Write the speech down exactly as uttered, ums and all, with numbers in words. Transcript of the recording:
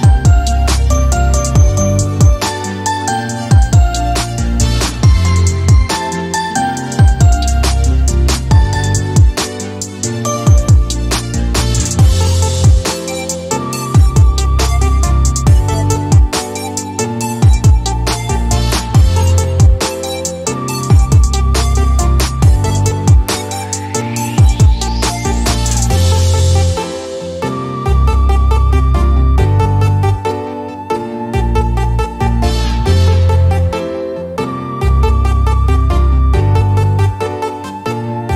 (no speech)